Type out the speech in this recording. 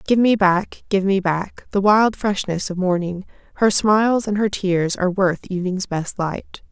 Give me back, the wild freshness of morning. Her smiles and her tears are worth evening's best light.